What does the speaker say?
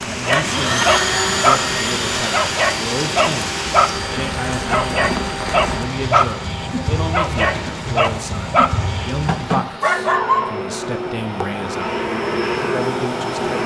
Step down, ran